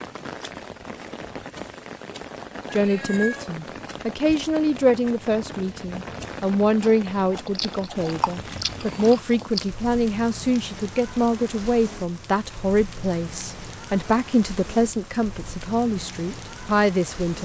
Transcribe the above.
Journey to Milton, occasionally dreading the first meeting and wondering how it would be got over, but more frequently planning how soon she could get Margaret away from that horrid place and back into the pleasant comforts of Harley Street. Hi, this winter